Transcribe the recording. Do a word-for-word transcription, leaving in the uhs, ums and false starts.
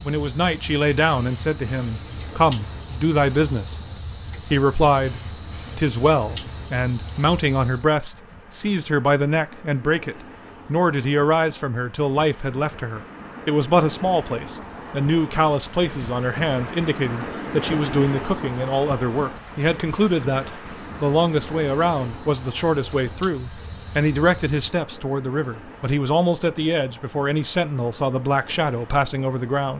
When it was night she lay down and said to him, "Come, do thy business." He replied, "'Tis well," and, mounting on her breast, seized her by the neck and brake it, nor did he arise from her till life had left her. It was but a small place, and new callous places on her hands indicated that she was doing the cooking and all other work. He had concluded that the longest way around was the shortest way through, and he directed his steps toward the river. But he was almost at the edge before any sentinel saw the black shadow passing over the ground.